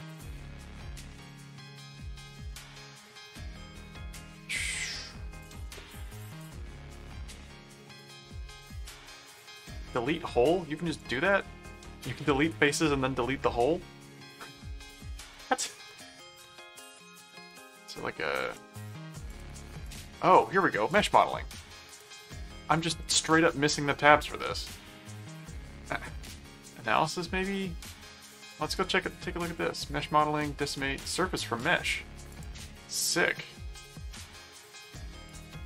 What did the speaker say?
Delete hole? You can just do that? You can delete faces and then delete the hole? What? So like a... Oh, here we go. Mesh modeling. I'm just straight up missing the tabs for this. Analysis, maybe? Let's go take a look at this. Mesh modeling, decimate, surface from mesh. Sick.